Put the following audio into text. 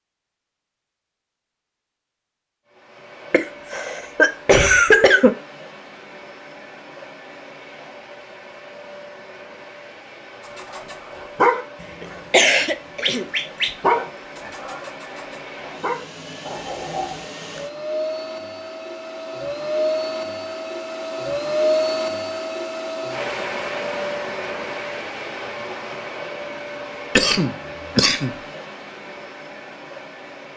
(no speech)